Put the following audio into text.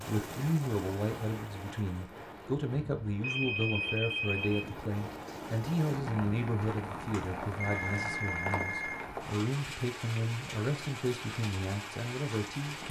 with 3 movable light elements between. Go to make up the usual bill of fare for a day at the play, and tea houses in the neighborhood of the theater provide the necessary meals. A room to take them in, a resting place between the acts, and whatever tea,